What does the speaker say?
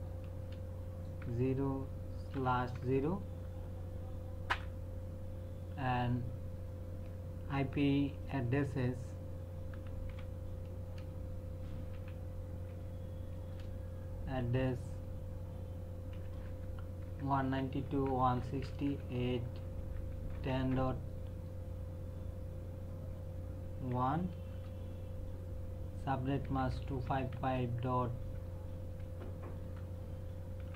0/0 and IP addresses address 192.168.10.1 subnet mask 255.